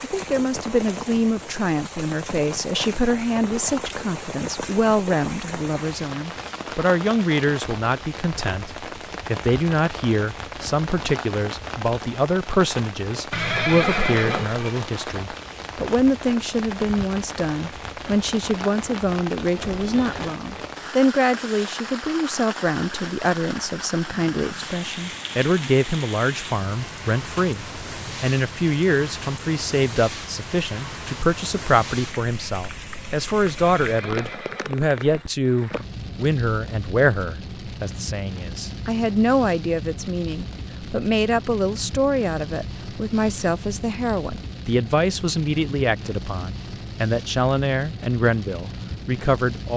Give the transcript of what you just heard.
I think there must have been a gleam of triumph in her face as she put her hand with such confidence well round her lover's arm. But our young readers will not be content if they do not hear some particulars about the other personages who have appeared in our little history. But when the thing should have been once done, when she should once have owned that Rachel was not wrong, then gradually she could bring herself round to the utterance of some kindly expression. Edward gave him a large farm, rent-free, and in a few years Humphrey saved up sufficient to purchase a property for himself. As for his daughter, Edward, you have yet to win her and wear her, as the saying is. I had no idea of its meaning, but made up a little story out of it, with myself as the heroine. The advice was immediately acted upon, and that Chaloner and Grenville recovered all